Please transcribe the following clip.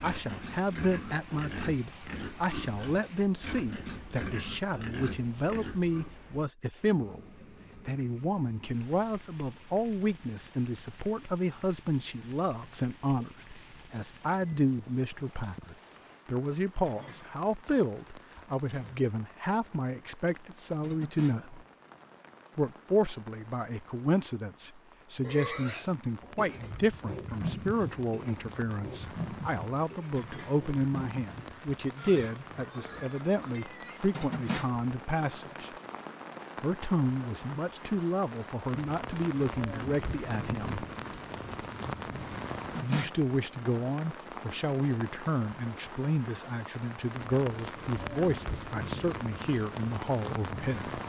I shall have them at my table. I shall let them see that the shadow which enveloped me was ephemeral, that a woman can rise above all weakness in the support of a husband she loves and honors, as I do Mr. Packard." There was a pause. Hal filled. I would have given half my expected salary to know, worked forcibly by a coincidence suggesting something quite different from spiritual interference. I allowed the book to open in my hand, which it did at this evidently frequently conned passage. Her tone was much too level for her not to be looking directly at him. "Do you still wish to go on, or shall we return and explain this accident to the girls whose voices I certainly hear in the hall overhead?"